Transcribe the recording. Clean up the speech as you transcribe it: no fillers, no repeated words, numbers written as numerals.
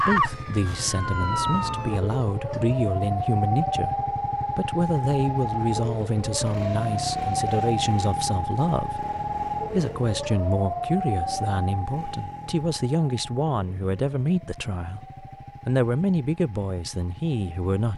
Both these sentiments must be allowed real in human nature, but whether they will resolve into some nice considerations of self-love is a question more curious than important. He was the youngest one who had ever made the trial, and there were many bigger boys than he who were not